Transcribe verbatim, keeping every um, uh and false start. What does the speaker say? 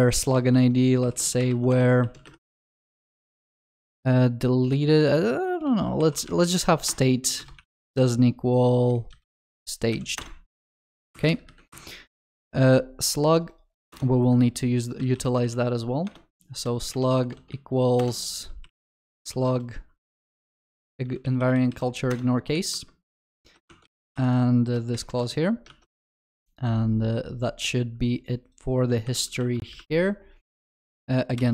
slugin I D, let's say where uh, deleted, I don't know, let's let's just have state doesn't equal staged. Okay, uh, slug, we will need to use utilize that as well. So slug equals slug invariant culture ignore case, and uh, this clause here, and uh, that should be it for the history here. Uh, again,